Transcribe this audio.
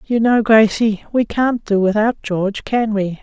You know, Gracie, we can't do without George, can we?